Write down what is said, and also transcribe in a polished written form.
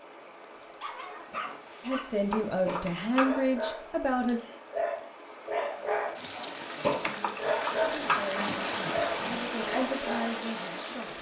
Let's send you over to Hanbridge, about a... advertising and shopping.